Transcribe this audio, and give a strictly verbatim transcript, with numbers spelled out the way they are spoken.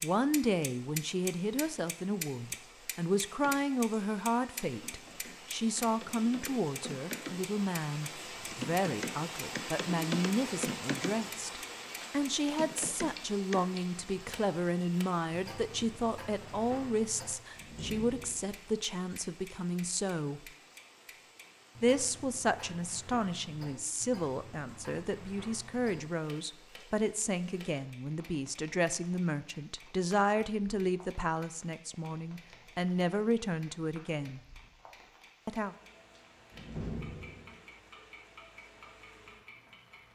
One day, when she had hid herself in a wood and was crying over her hard fate, she saw coming towards her a little man, very ugly but magnificently dressed, and she had such a longing to be clever and admired that she thought at all risks she would accept the chance of becoming so. This was such an astonishingly civil answer that Beauty's courage rose, but it sank again when the Beast, addressing the merchant, desired him to leave the palace next morning and never return to it again. Get out.